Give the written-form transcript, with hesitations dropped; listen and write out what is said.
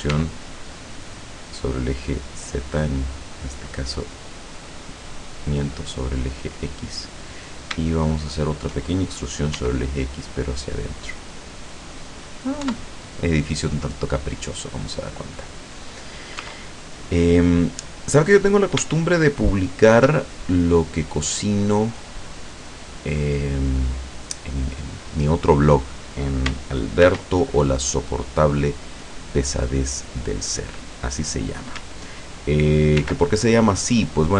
sobre el eje Z, en este caso 500 sobre el eje X, y vamos a hacer otra pequeña extrusión sobre el eje X pero hacia adentro. Edificio un tanto caprichoso, como se da cuenta. Saben que yo tengo la costumbre de publicar lo que cocino en mi otro blog, en Alberto o la soportable pesadez del ser, así se llama. ¿Que por qué se llama así? Pues bueno,